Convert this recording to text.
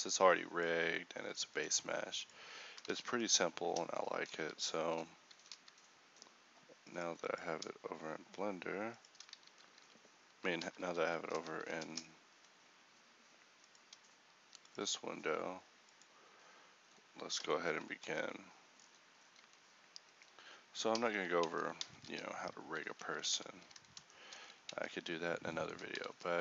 It's already rigged and it's base mesh. It's pretty simple and I like it. So now that I have it over in Blender, now that I have it over in this window, let's go ahead and begin. So I'm not going to go over, how to rig a person. I could do that in another video, but